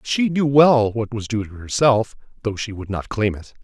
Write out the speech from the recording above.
She knew well what was due to herself, though she would not claim it.